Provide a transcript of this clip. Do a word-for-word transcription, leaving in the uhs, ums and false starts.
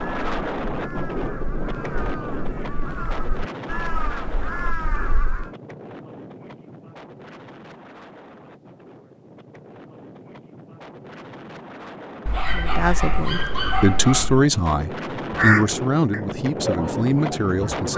Dazzled one. Stood two stories high and were surrounded with heaps of inflamed materials